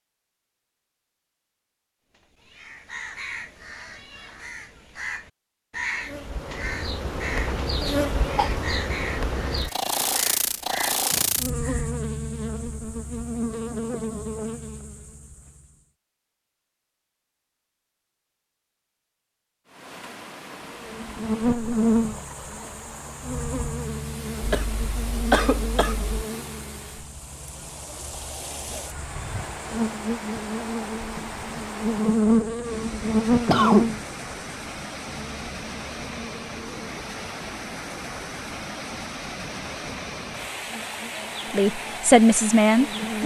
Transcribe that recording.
said Mrs. Mann.